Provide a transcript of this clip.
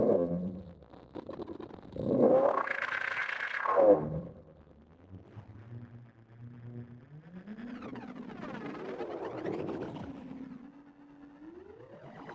(no speech)